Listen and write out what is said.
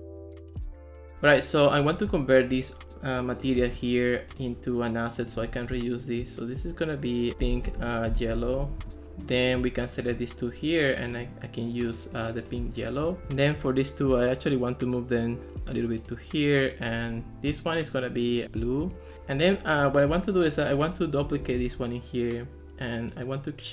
Alright, so I want to convert this material here into an asset so I can reuse this. So this is gonna be pink, yellow. Then we can select these two here and I can use the pink yellow. And then for these two, I actually want to move them a little bit to here, and this one is gonna be blue. And then what I want to do is I want to duplicate this one in here, and I want to